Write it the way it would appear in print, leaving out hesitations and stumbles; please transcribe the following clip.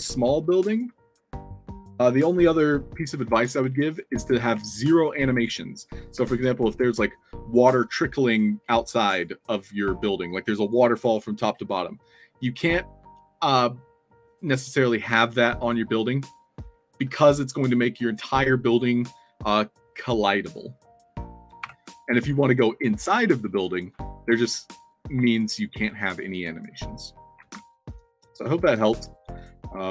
small building, the only other piece of advice I would give is to have 0 animations. So for example, if there's like water trickling outside of your building, like there's a waterfall from top to bottom, you can't necessarily have that on your building because it's going to make your entire building collidable. And if you want to go inside of the building, there just means you can't have any animations. So I hope that helped.